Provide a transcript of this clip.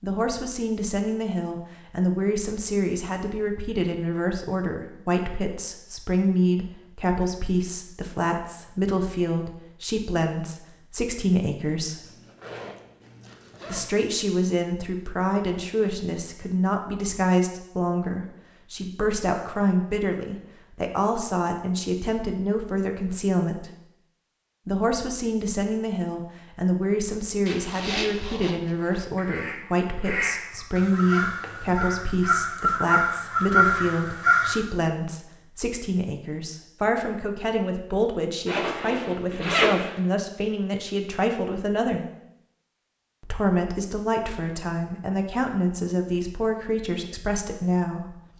The horse was seen descending the hill, and the wearisome series had to be repeated in reverse order: White Pits, Spring Mead, Capel's Piece, The Flats, Middlefield, Sheeplands, 16 acres. The strait she was in through pride and shrewishness could not be disguised longer. She burst out crying bitterly. They all saw it, and she attempted no further concealment. The horse was seen descending the hill, and the wearisome series had to be repeated in reverse order: White Pits, Spring Mead, Capel's Piece, The Flats, Middlefield, Sheeplands, 16 acres. Far from coquetting with Boldwood, she had trifled with himself, and thus feigning that she had trifled with another. Torment is delight for a time, and the countenances of these poor creatures expressed it now.